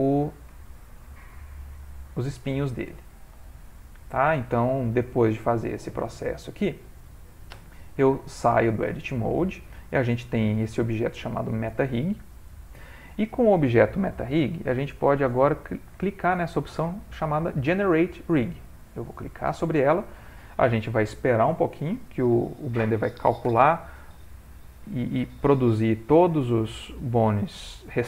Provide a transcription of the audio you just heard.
os espinhos dele. Tá? Então, depois de fazer esse processo aqui, eu saio do Edit Mode e a gente tem esse objeto chamado MetaRig. E com o objeto MetaRig, a gente pode agora clicar nessa opção chamada Generate Rig. Eu vou clicar sobre ela, a gente vai esperar um pouquinho que o Blender vai calcular e produzir todos os bones restantes